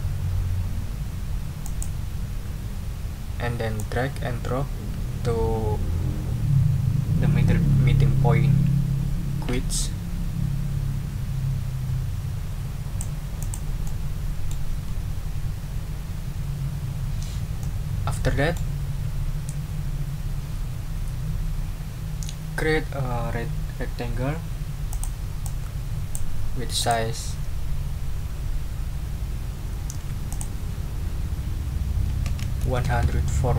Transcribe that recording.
and then drag and drop to the meeting point quits. After that, create a rectangle with size 100 for